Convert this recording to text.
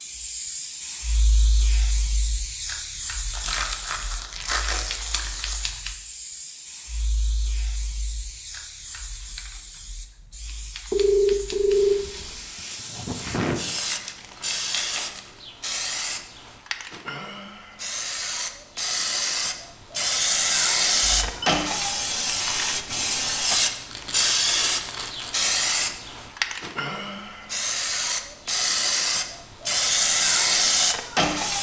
(no speech)